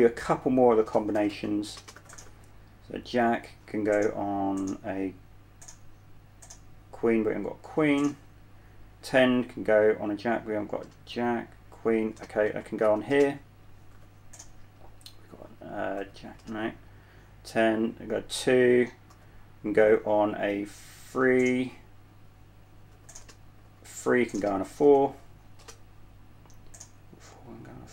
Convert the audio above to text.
do a couple more of the combinations. So Jack can go on a Queen, but we haven't got a Queen. 10 can go on a Jack, we haven't got a Jack. Queen, okay, I can go on here. We've got Jack, no. 10, I got 2, can go on a 3. 3 can go on a 4. 4 can go on a